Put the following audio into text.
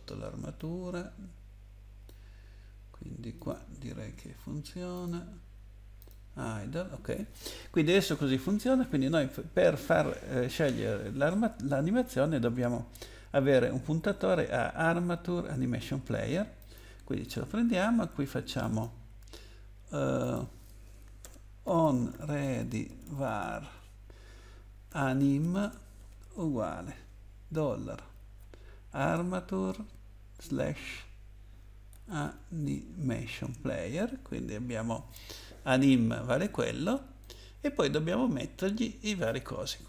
l'armatura, quindi qua direi che funziona. Ok, quindi adesso così funziona. Quindi noi per far scegliere l'animazione dobbiamo avere un puntatore a Armature Animation Player, quindi ce lo prendiamo e qui facciamo on ready var anim uguale $armature / animation player, quindi abbiamo anim vale quello, e poi dobbiamo mettergli i vari cosi.